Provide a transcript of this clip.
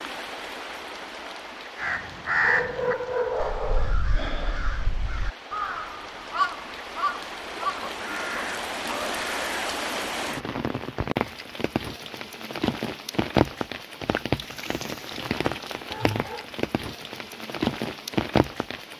(no speech)